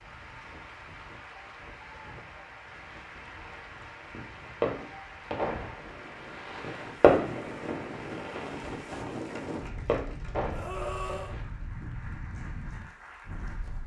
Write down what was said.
(no speech)